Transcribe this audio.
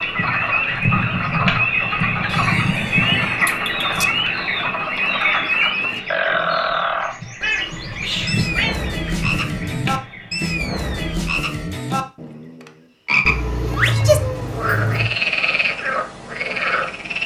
(no speech)